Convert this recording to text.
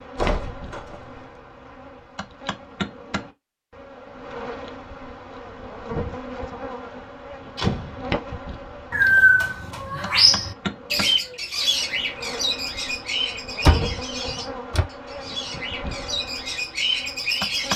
(no speech)